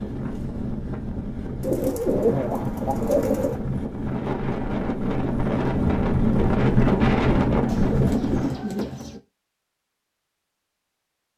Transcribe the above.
(no speech)